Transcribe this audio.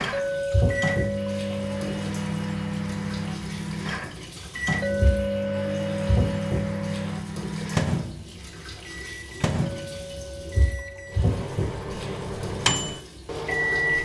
(no speech)